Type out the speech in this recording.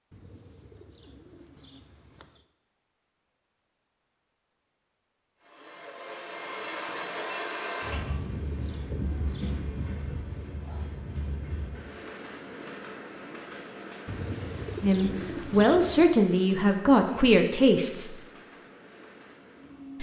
Well, certainly you have got queer tastes.